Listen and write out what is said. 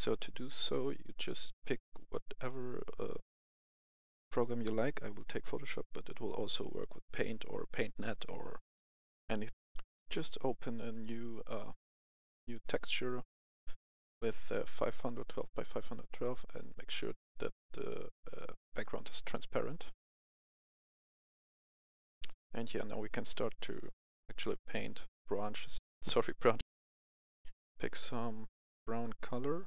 So to do so, you just pick whatever program you like. I will take Photoshop, but it will also work with Paint or PaintNet or anything. Just open a new texture with 512 by 512 and make sure that the background is transparent. And yeah, now we can start to actually paint branches. Sorry, branch. Pick some brown color.